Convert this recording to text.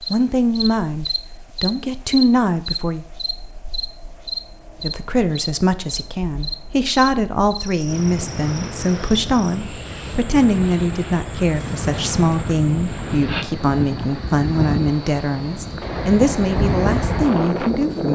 One thing you mind, don't get too nigh before you of the critters as much as he can." He shot at all three and missed them, so pushed on, pretending that he did not care for such small game. "You keep on making fun when I'm in dead earnest, and this may be the last thing you can do for me."